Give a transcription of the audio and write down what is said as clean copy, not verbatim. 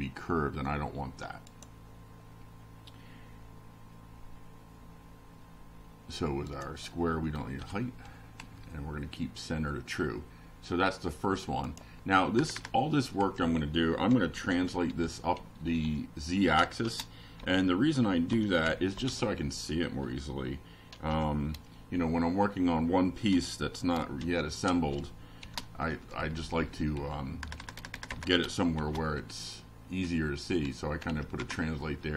be curved, and I don't want that. So with our square, we don't need height, and we're going to keep center to true. So that's the first one. Now all this work I'm going to do, I'm going to translate this up the z-axis, and the reason I do that is just so I can see it more easily. You know, when I'm working on one piece that's not yet assembled, I just like to get it somewhere where it's easier to see, so I kind of put a translate there.